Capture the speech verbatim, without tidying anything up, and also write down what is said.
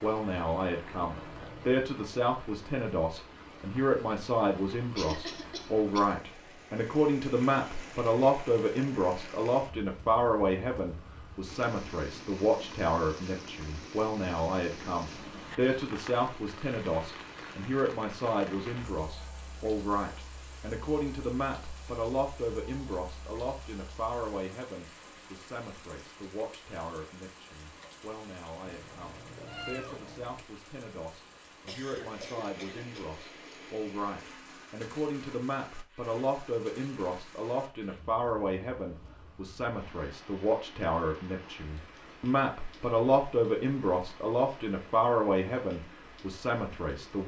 Well now, I had come. There to the south was Tenedos, and here at my side was Imbros, all right, and according to the map, but aloft over Imbros, aloft in a faraway heaven, was Samothrace, the watchtower of Neptune. Well now, I had come. There to the south was Tenedos, and here at my side was Imbros, all right, and according to the map, but aloft over Imbros, aloft in a faraway heaven, was Samothrace, the watchtower of Neptune. Well now, I had come. There to the south was Tenedos, and here at my side was Imbros, all right, and according to the map, but aloft over Imbros, aloft in a faraway heaven, was Samothrace, the watchtower of Neptune. Map, but aloft over Imbros, aloft in a faraway heaven, was Samothrace, the